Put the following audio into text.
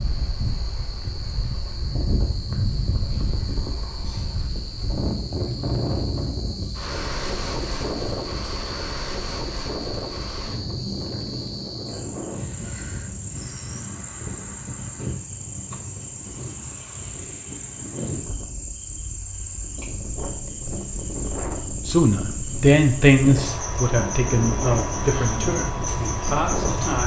sooner, then things would have taken a different turn. In parts of time,